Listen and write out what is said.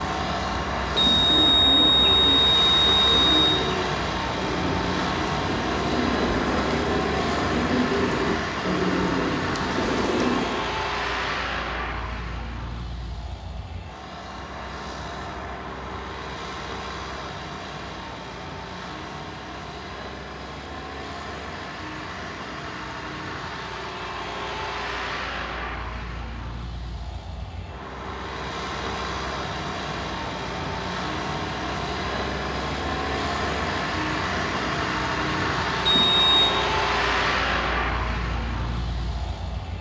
(no speech)